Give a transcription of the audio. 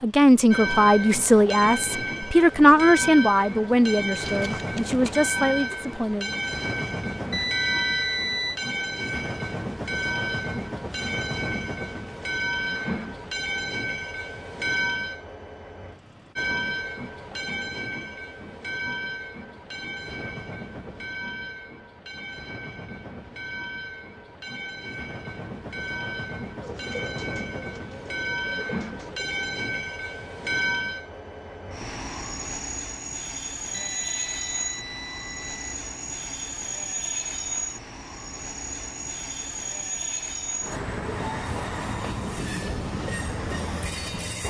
Again, Tink replied, "You silly ass." Peter could not understand why, but Wendy understood, and she was just slightly disappointed.